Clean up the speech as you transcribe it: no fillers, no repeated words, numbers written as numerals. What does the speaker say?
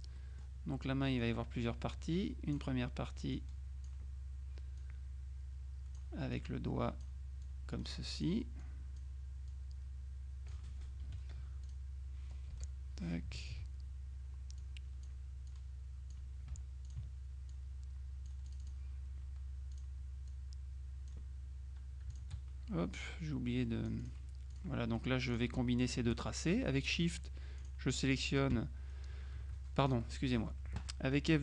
Donc la main, il va y avoir plusieurs parties. Une première partie avec le doigt comme ceci. Tac. Hop, j'ai oublié de... Voilà, donc là je vais combiner ces deux tracés. Avec Shift, je sélectionne... Pardon, excusez-moi. Avec